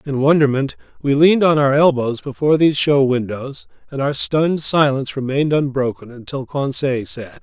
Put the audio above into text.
In wonderment, we leaned on our elbows before these show windows, and our stunned silence remained unbroken until Conseil said,